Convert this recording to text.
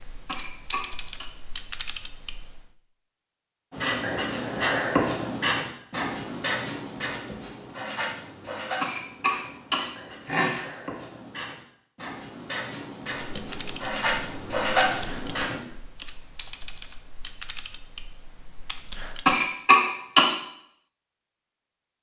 (no speech)